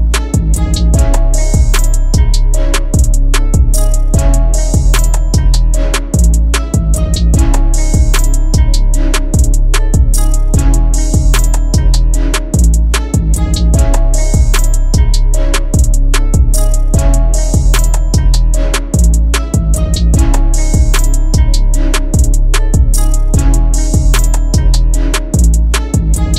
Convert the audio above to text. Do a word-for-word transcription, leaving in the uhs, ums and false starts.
(no speech)